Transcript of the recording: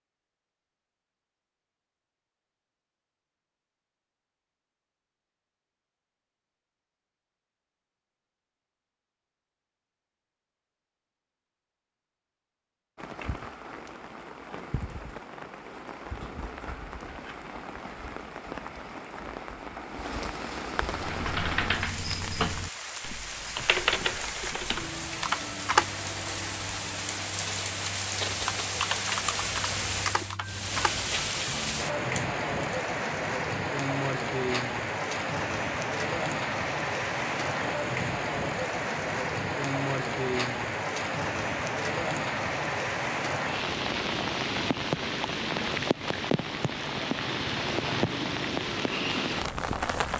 (no speech)